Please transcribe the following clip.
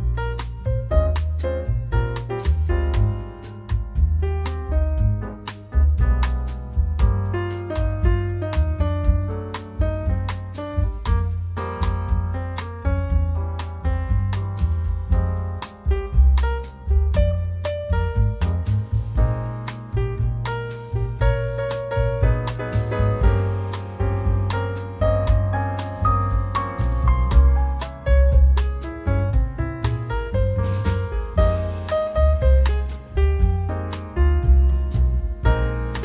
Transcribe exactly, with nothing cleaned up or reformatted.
(no speech)